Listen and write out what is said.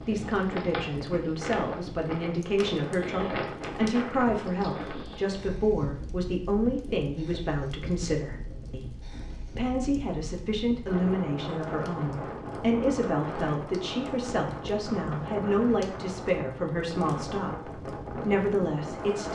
These contradictions were themselves but an indication of her trouble, and her cry for help just before was the only thing he was bound to consider. Pansy had a sufficient illumination of her own, and Isabel felt that she herself just now had no light to spare from her small stock. Nevertheless, it